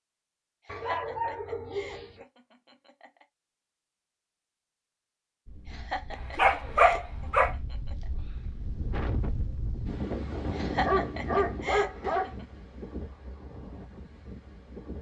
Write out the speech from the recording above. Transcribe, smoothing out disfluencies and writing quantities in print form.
(no speech)